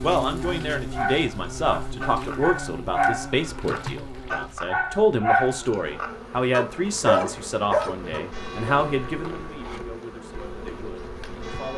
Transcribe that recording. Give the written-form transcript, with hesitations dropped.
Well, I'm going there in a few days myself to talk to Orgzild about this spaceport deal, I'd say. I told him the whole story, how he had 3 sons who set off one day, and how he had given them leave to go whithersoever they would.